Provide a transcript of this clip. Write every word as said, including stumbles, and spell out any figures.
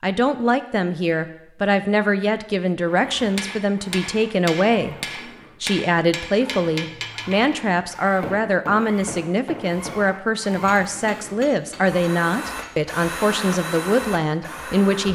I don't like them here, but I've never yet given directions for them to be taken away," she added playfully. "Man-traps are of rather ominous significance where a person of our sex lives, are they not? It on portions of the woodland in which he